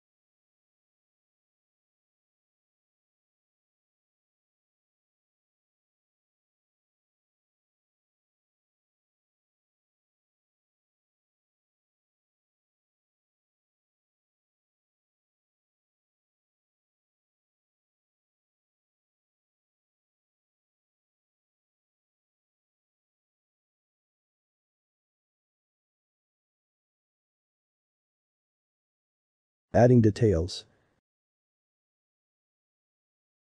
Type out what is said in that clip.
Adding details.